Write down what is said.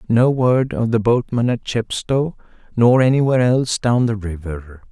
No word of the boatman at Chepstow, nor anywhere else down the river.